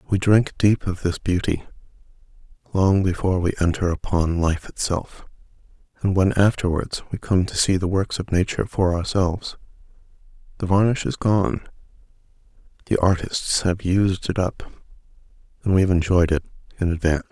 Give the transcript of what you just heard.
We drink deep of this beauty, long before we enter upon life itself, and when afterwards we come to see the works of nature for ourselves, the varnish is gone. The artists have used it up, and we've enjoyed it in advance.